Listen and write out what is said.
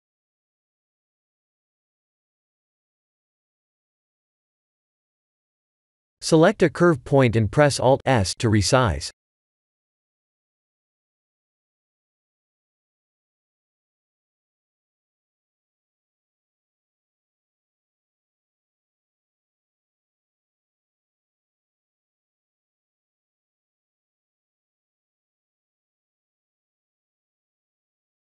Select a curve point and press Alt+S to resize.